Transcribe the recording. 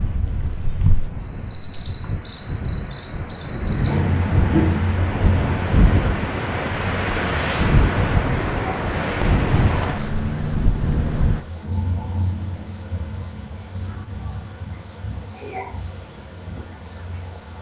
(no speech)